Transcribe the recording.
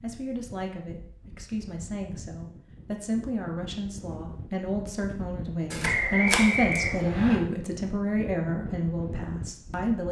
As for your dislike of it, excuse my saying so, that's simply our Russian slaw and old surf owner's ways, and I'm convinced that in you it's a temporary error and will pass.